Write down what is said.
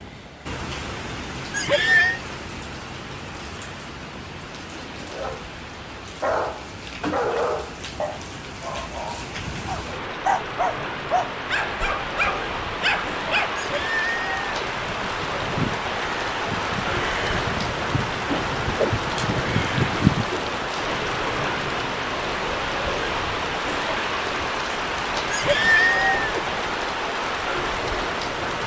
(no speech)